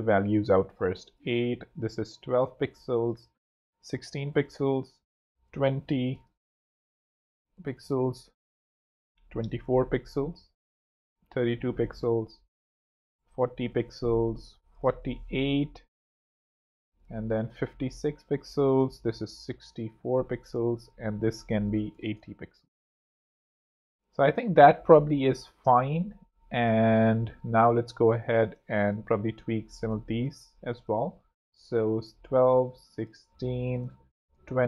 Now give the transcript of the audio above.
values out first. 8, this is 12 pixels, 16 pixels, 20 pixels, 24 pixels, 32 pixels, 40 pixels, 48, and then 56 pixels. This is 64 pixels, and this can be 80 pixels. So I think that probably is fine. And now let's go ahead and probably tweak some of these as well. So 12, 16,